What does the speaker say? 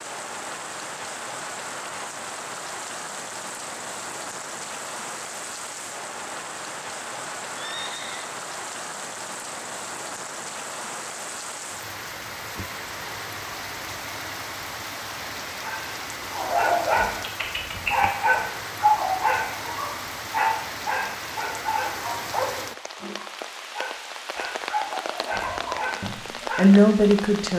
And nobody could tell